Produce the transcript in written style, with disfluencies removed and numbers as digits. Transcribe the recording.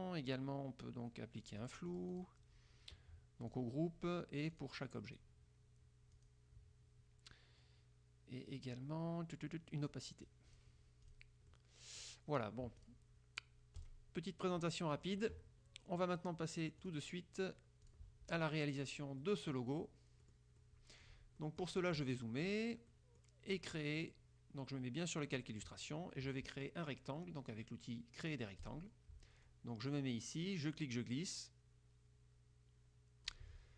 Également, on peut donc appliquer un flou, donc au groupe et pour chaque objet. Et également une opacité. Voilà, bon. Petite présentation rapide. On va maintenant passer tout de suite à la réalisation de ce logo. Donc pour cela, je vais zoomer et créer. Donc je me mets bien sur le calque illustration et je vais créer un rectangle, donc avec l'outil créer des rectangles. Donc je me mets ici, je clique, je glisse.